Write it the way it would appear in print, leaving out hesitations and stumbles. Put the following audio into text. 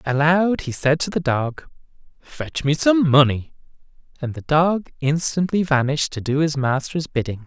Aloud he said to the dog, "Fetch me some money," and the dog instantly vanished to do his master's bidding.